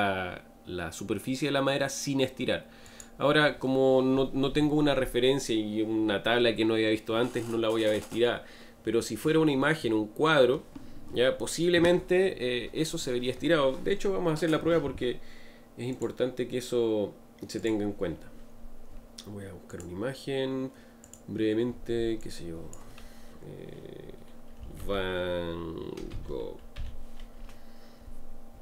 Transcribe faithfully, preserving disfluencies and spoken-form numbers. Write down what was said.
la, la superficie de la madera sin estirar. Ahora, como no, no tengo una referencia y una tabla que no había visto antes, no la voy a ver estirada. Pero si fuera una imagen, un cuadro, ya posiblemente eh, eso se vería estirado. De hecho, vamos a hacer la prueba porque es importante que eso se tenga en cuenta. Voy a buscar una imagen brevemente, qué sé yo, eh, Van Gogh.